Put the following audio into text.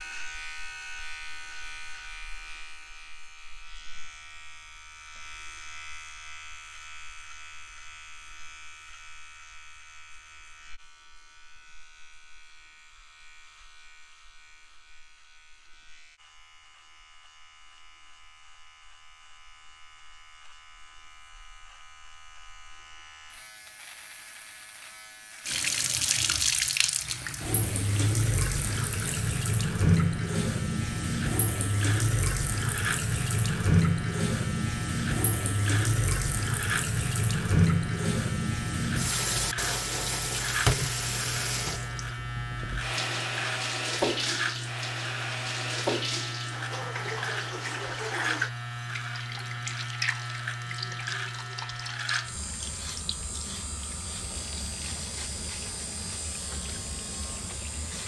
(no speech)